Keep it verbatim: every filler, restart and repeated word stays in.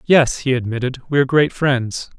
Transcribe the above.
Yes, he admitted, we're great friends.